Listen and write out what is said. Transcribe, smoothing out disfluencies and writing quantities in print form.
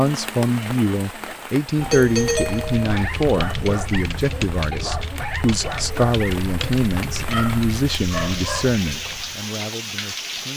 Hans von Bülow, 1830 to 1894, was the objective artist, whose scholarly attainments and musicianly discernment unraveled the most